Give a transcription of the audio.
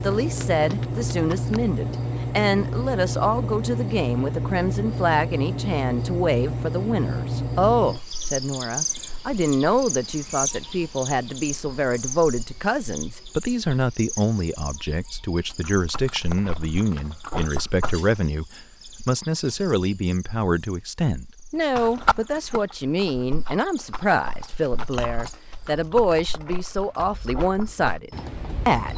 The least said, the soonest mended. And let us all go to the game with a crimson flag in each hand to wave for the winners." "Oh," said Nora, "I didn't know that you thought that people had to be so very devoted to cousins." "But these are not the only objects to which the jurisdiction of the Union, in respect to revenue, must necessarily be empowered to extend." "No, but that's what you mean, and I'm surprised, Philip Blair, that a boy should be so awfully one-sided.